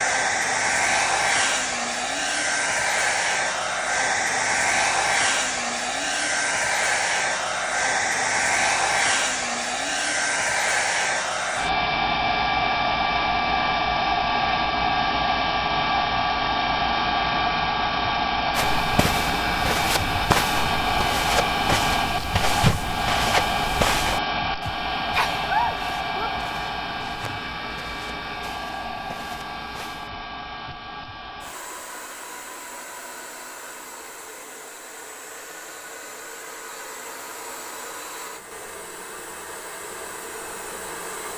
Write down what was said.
(no speech)